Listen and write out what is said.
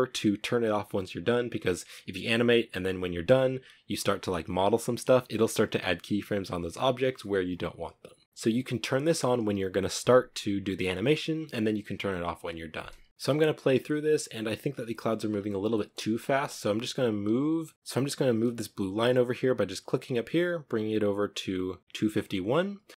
to turn it off once you're done, because if you animate and then when you're done, you start to like model some stuff, it'll start to add keyframes on those objects where you don't want them. So you can turn this on when you're going to start to do the animation, and then you can turn it off when you're done. So I'm going to play through this, and I think that the clouds are moving a little bit too fast, so I'm just going to move. So I'm just going to move this blue line over here by just clicking up here, bringing it over to 251.